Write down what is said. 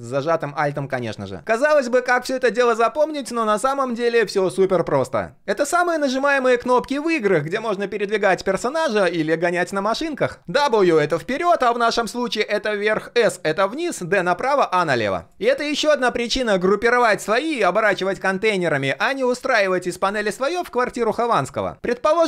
С зажатым альтом, конечно же. Казалось бы, как все это дело запомнить, но на самом деле все супер просто. Это самые нажимаемые кнопки в играх, где можно передвигать персонажа или гонять на машинках. W это вперед, а в нашем случае это вверх, S это вниз, D направо, A налево. И это еще одна причина группировать свои и оборачивать контейнерами, а не устраивать из панели слоев в квартиру Хованского. Предположим,